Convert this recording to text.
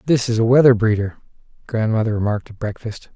"This is a weather breeder," grandmother remarked at breakfast.